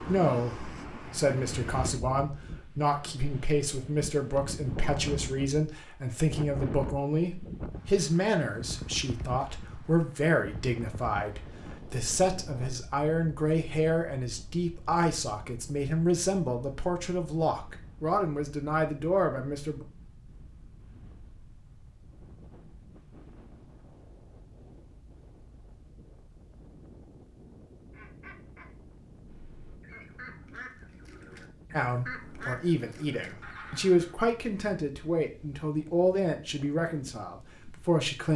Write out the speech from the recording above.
"No," said Mr. Casaubon, not keeping pace with Mr. Brooke's impetuous reason and thinking of the book only. His manners, she thought, were very dignified. The set of his iron-gray hair and his deep eye sockets made him resemble the portrait of Locke. Rawdon was denied the door by Mr. Brown, or even eating. She was quite contented to wait until the old aunt should be reconciled before she claimed